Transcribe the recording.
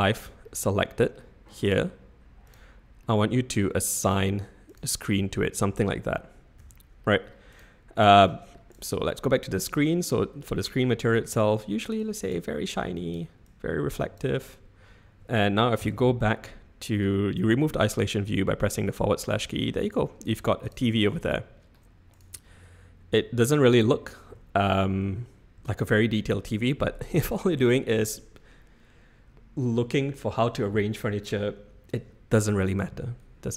I've selected here, I want you to assign a screen to it, something like that, right? So let's go back to the screen. So for the screen material itself, usually let's say very shiny, very reflective. And now if you go back to, you remove the isolation view by pressing the / key, there you go. You've got a TV over there. It doesn't really look like a very detailed TV, but if all you're doing is looking for how to arrange furniture, it doesn't really matter.